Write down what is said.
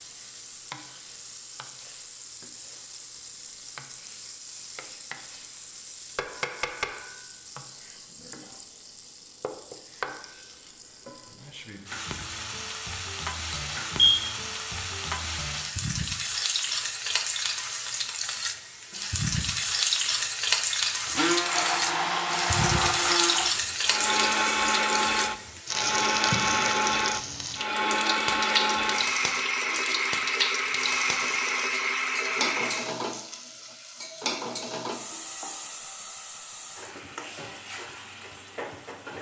That should be...